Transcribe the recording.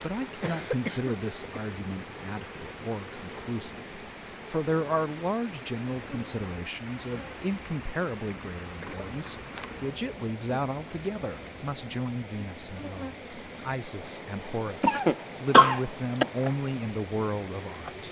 But I cannot consider this argument adequate or conclusive, for there are large general considerations of incomparably greater importance, which it leaves out altogether, must join Venus and Rome, Isis and Horus, living with them only in the world of art.